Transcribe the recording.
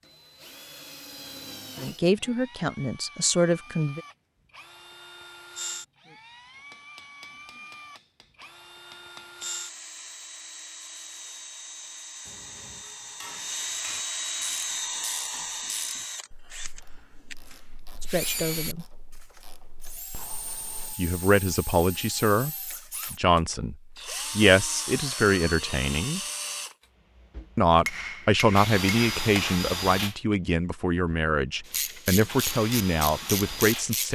and gave to her countenance a sort of conviction. Stretched over them. You have read his apology, sir? Johnson. Yes, it is very entertaining. I shall not have any occasion of writing to you again before your marriage, and therefore tell you now that with great sincerity